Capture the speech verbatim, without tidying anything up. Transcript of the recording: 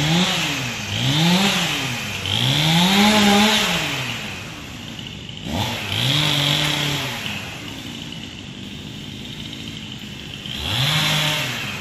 (no speech)